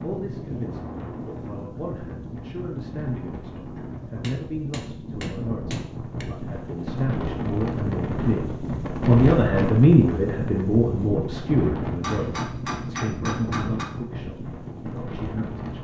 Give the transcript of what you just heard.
All this convinced me that while on one hand mature understanding of this doctrine had never been lost to a minority, but had been established more and more clear. On the other hand, the meaning of it had been more and more obscured to the majority. It's been present in the bookshop, not genealogy.